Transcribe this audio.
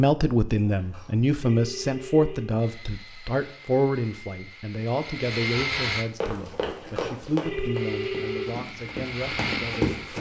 melted within them, and Euphemus sent forth the dove to dart forward in flight, and they all together raised their heads to look. But she flew between them, and the rocks again rushed together